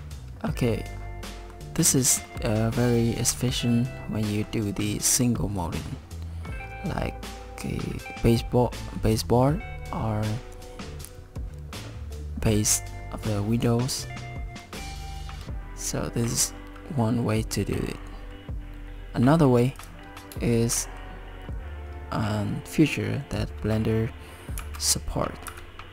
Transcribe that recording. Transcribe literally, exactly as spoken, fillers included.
Okay, this is uh, very efficient when you do the single molding, like a baseball, baseboard or base of the windows. So this is one way to do it. Another way is a feature that Blender support.